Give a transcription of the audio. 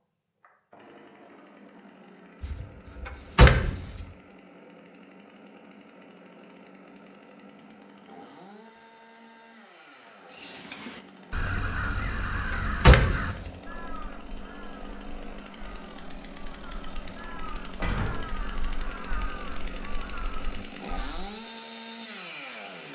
(no speech)